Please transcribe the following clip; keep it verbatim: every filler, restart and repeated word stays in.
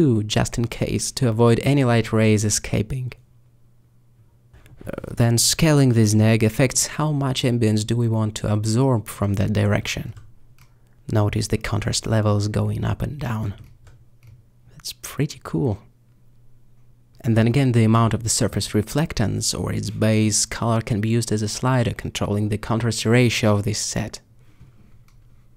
two just in case, to avoid any light rays escaping. Then scaling this neg affects how much ambience do we want to absorb from that direction. Notice the contrast levels going up and down. That's pretty cool. And then again, the amount of the surface reflectance or its base color can be used as a slider controlling the contrast ratio of this set.